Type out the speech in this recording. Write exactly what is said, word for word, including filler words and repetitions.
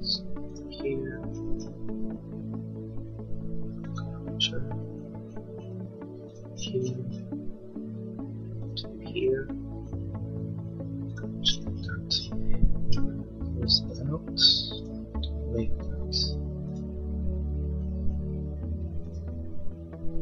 Here. Capture. Here. To here. Check that. Close that out. Delete that.